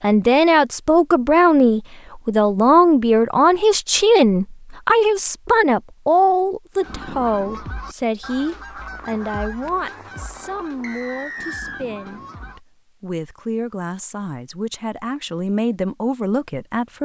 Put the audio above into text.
And then out spoke a brownie with a long beard on his chin. "I have spun up all the tow," said he, "and I want some more to spin." With clear glass sides which had actually made them overlook it at first.